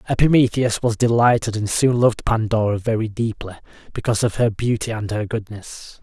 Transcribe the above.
Epimetheus was delighted and soon loved Pandora very deeply because of her beauty and her goodness.